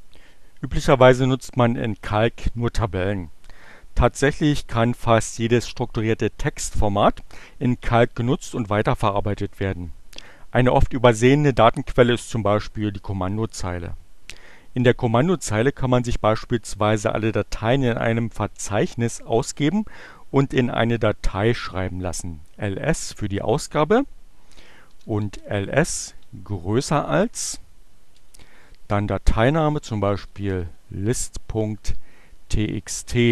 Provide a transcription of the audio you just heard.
Üblicherweise nutzt man in Calc nur Tabellen. Tatsächlich kann fast jedes strukturierte Textformat in Calc genutzt und weiterverarbeitet werden. Eine oft übersehene Datenquelle ist zum Beispiel die Kommandozeile. In der Kommandozeile kann man sich beispielsweise alle Dateien in einem Verzeichnis ausgeben und in eine Datei schreiben lassen. ls für die Ausgabe und ls größer als, dann Dateiname, zum Beispiel list.txt